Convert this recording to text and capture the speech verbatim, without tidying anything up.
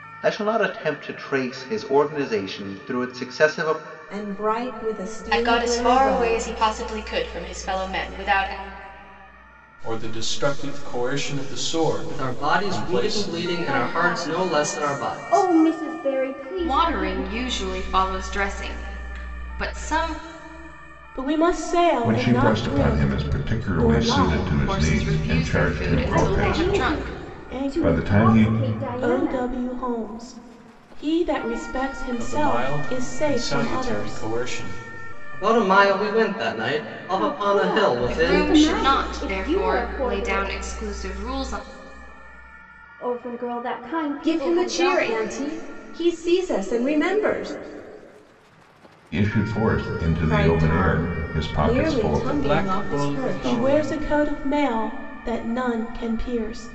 I shall not attempt to trace his organization through its successive and bright with a steel had got as far away as he possibly could from his fellow men without or the destructive coercion of the sword. With our bodies wounded and bleeding, and our hearts no less than our bodies. Oh, Missus Barry, please. Watering usually follows dressing, but some. But we must sail. When she pressed upon him as particularly suited to his needs and charged him for payment. By the time he O W Holmes. He that respects himself is safe from others. Coercion. About a mile we went that night, up upon a hill within. The groom should not, therefore, lay down exclusive rules on. Orphan girl, that kind. Give him a cheer, Auntie. He sees us and remembers. He issued forth into the open air, his pockets full of black bull. He wears a coat of mail that none can pierce.